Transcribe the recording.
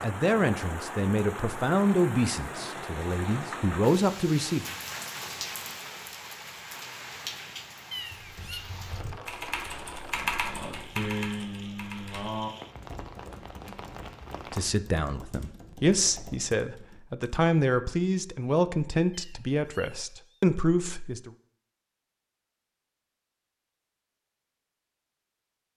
At their entrance, they made a profound obeisance to the ladies, who rose up to receive them. To sit down with them. Yes, he said. At the time they are pleased and well content to be at rest. And proof is the